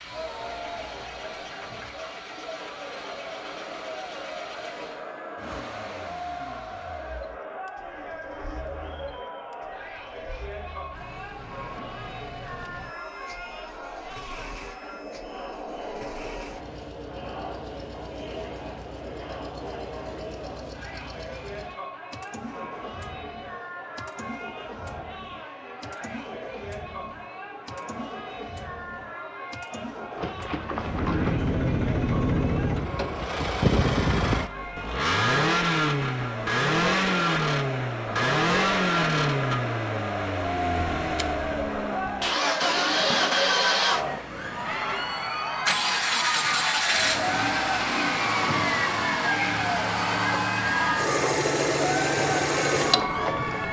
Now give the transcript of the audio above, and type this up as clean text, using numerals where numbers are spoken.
(no speech)